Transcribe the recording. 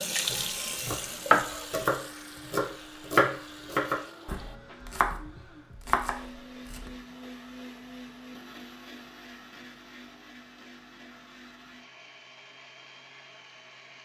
(no speech)